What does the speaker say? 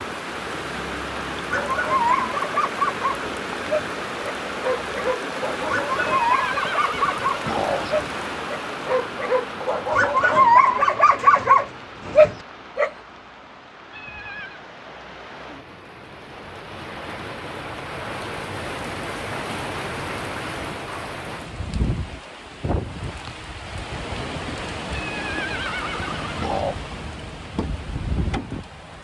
(no speech)